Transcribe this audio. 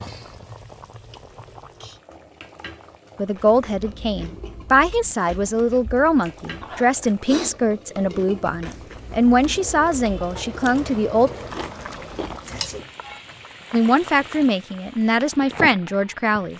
with a gold-headed cane. By his side was a little girl monkey, dressed in pink skirts and a blue bonnet. And when she saw Zingle, she clung to the old... Only one factory making it, and that is my friend, George Crowley's.